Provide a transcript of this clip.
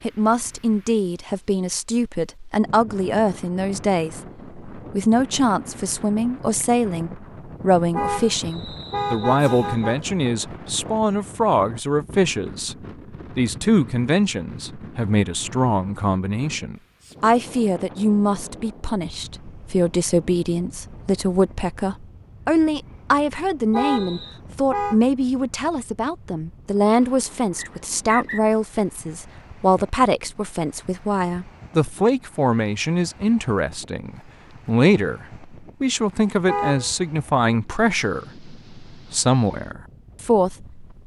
It must indeed have been a stupid and ugly earth in those days, with no chance for swimming or sailing, rowing or fishing. The rival convention is spawn of frogs or of fishes. These two conventions have made a strong combination. I fear that you must be punished for your disobedience, little woodpecker. Only I have heard the name and thought maybe you would tell us about them. The land was fenced with stout rail fences, while the paddocks were fenced with wire. The flake formation is interesting. Later, we shall think of it as signifying pressure somewhere. Fourth,